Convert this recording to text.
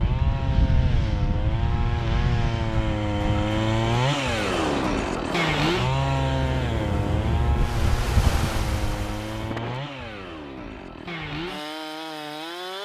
(no speech)